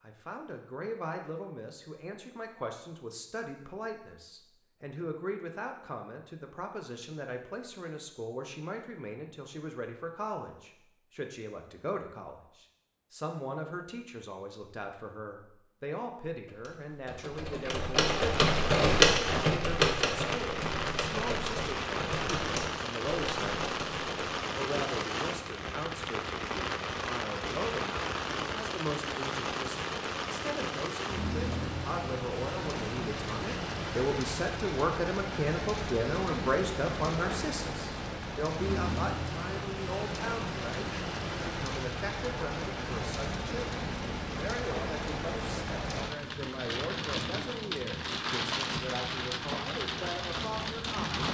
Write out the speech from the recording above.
I found a grave-eyed little miss who answered my questions with studied politeness, and who agreed without comment to the proposition that I place her in a school where she might remain until she was ready for college, should she elect to go to college. Some one of her teachers always looked out for her. They all pitied her, and naturally did everything they could to keep her in school. The smaller sisters were envious, and the lower side, or rather the western outskirts of the Union, a mile below the mountain, has the most ancient history. Instead of dosing the kids with cod liver oil when they need a tonic, they will be set to work at a mechanical piano or braced up on narcissus. There'll be a hot time in the old town tonight, to become an effective remedy for sudden chilling. Very well, let your mother stepfather has been my ward for 12 years. Instance that I can recall is that of a father